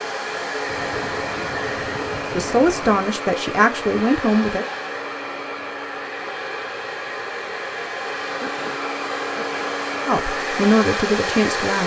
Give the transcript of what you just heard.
was so astonished that she actually went home with it. In order to get a chance to laugh.